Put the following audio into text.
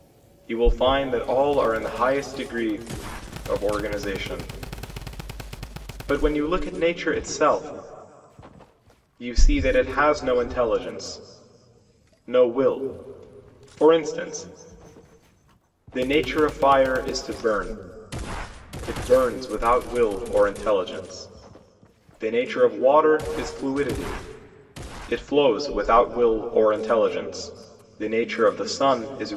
you will find that all are in the highest degree of organization. But when you look at nature itself, you see that it has no intelligence, no will. For instance, the nature of fire is to burn. It burns without will or intelligence. The nature of water is fluidity. It flows without will or intelligence. The nature of the sun is